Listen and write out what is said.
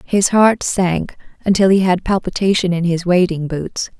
His heart sank until he had palpitation in his wading boots.